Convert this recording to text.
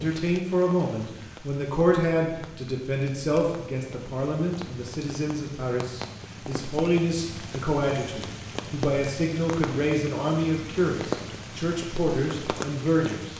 entertained for a moment when the court had to defend itself against the Parliament and the citizens of Paris, His Holiness the Coadjutor, who by a signal could raise an army of curates, church porters, and vergers,